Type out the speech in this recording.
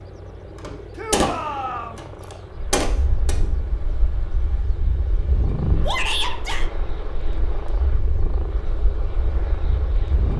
(no speech)